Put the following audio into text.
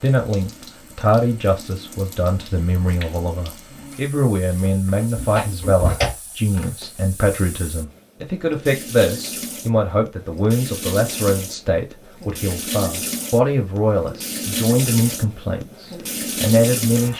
Then at length tardy justice was done to the memory of Oliver. Everywhere men magnified his valour, genius, and patriotism. If he could effect this, he might hope that the wounds of the lacerated state would heal fast. A body of royalists joined in these complaints, and added many